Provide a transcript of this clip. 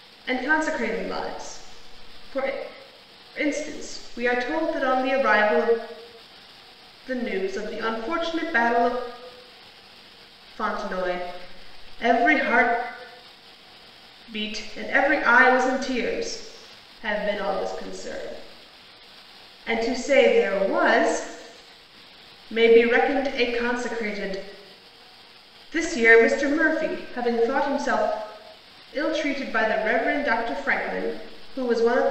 and consecrating lives. For instance, we are told that on the arrival of the news of the unfortunate Battle of Fontenoy, every heart beat and every eye was in tears, have been all this concern. And to say there was may be reckoned a consecrated. This year Mr. Murphy, having thought himself ill-treated by the Reverend Dr. Franklin, who was one of